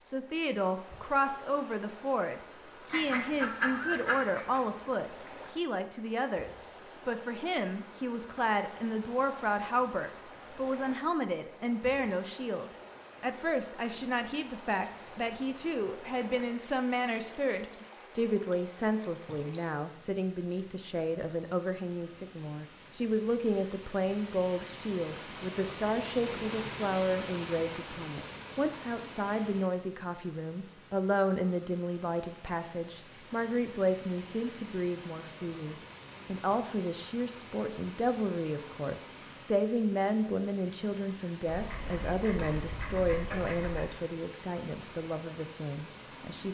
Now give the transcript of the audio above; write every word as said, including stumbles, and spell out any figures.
So Theodulf crossed over the ford, he and his in good order all afoot, he like to the others. But for him he was clad in the dwarf-rowed hauberk, but was unhelmeted and bare no shield. At first I should not heed the fact that he too had been in some manner stirred. Stupidly, senselessly, now, sitting beneath the shade of an overhanging sycamore, she was looking at the plain gold shield with the star-shaped little flower engraved upon it. Once outside the noisy coffee room, alone in the dimly lighted passage, Marguerite Blakeney seemed to breathe more freely. And all for the sheer sport and devilry, of course, saving men, women, and children from death, as other men destroy and kill animals for the excitement, the love of the thing. As she